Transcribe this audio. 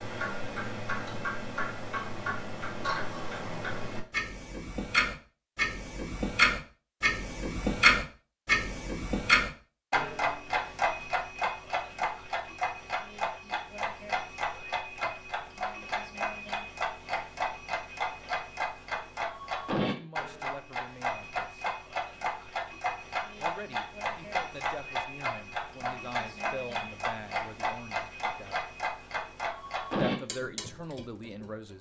Their eternal Lily and Roses